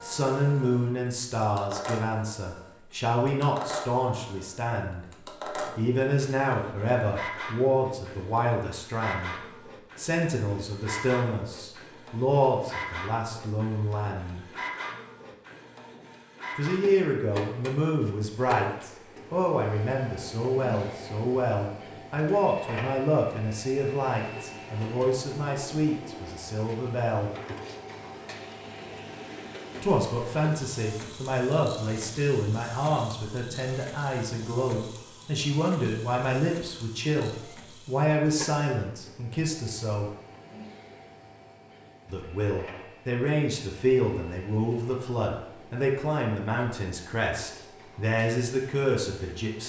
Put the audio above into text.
Sun and moon and stars give answer. Shall we not staunchly stand, even as now forever, wards of the wilder strand, sentinels of the stillness, lords of the last lone land? 'Twas a year ago, and the moon was bright. Oh, I remember so well, so well. I walked with my love in a sea of light, and the voice of my sweet was a silver bell. 'Twas but fantasy, for my love lay still in my arms with her tender eyes aglow, and she wondered why my lips were chill, why I was silent and kissed her so. That will, they ranged the field and they rove the flood, and they climbed the mountain's crest. Theirs is the curse of the gypsy